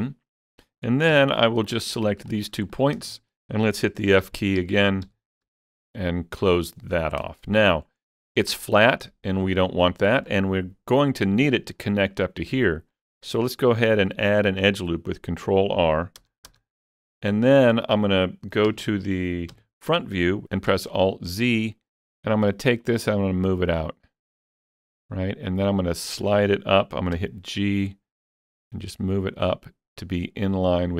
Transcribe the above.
And then I will just select these 2 points, and let's hit the F key again and close that off. Now, it's flat, and we don't want that, and we're going to need it to connect up to here. So let's go ahead and add an edge loop with Control-R. And then I'm going to go to the front view and press Alt-Z, and I'm going to take this and I'm going to move it out. Right? And then I'm going to slide it up. I'm going to hit G and just move it up to be in line with